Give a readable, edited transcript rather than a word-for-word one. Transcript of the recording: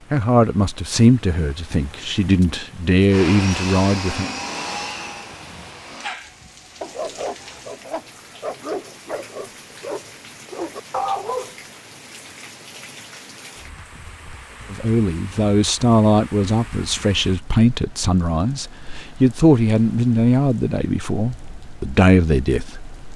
How hard it must have seemed to her to think she didn't dare even to ride with him. Early, though Starlight was up as fresh as paint at sunrise, you'd thought he hadn't been to the yard the day before. The day of their death,